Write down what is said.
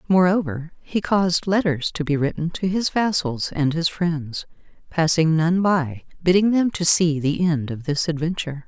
Moreover, he caused letters to be written to his vassals and his friends, passing none by, bidding them to see the end of this adventure.